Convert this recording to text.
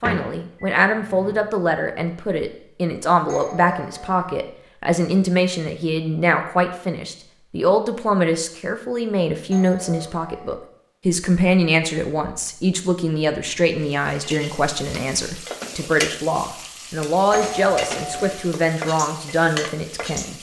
Finally, when Adam folded up the letter and put it in its envelope back in his pocket, as an intimation that he had now quite finished, the old diplomatist carefully made a few notes in his pocketbook. His companion answered at once, each looking the other straight in the eyes during question and answer, to British law. And the law is jealous and swift to avenge wrongs done within its ken.